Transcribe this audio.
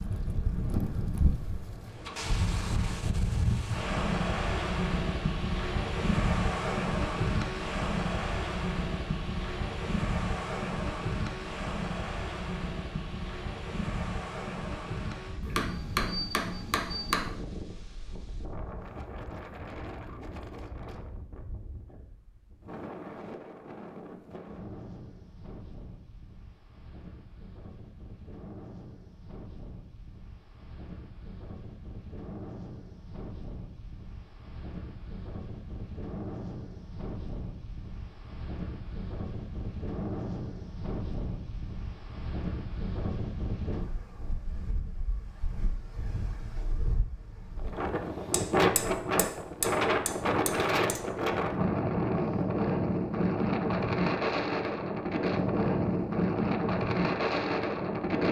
(no speech)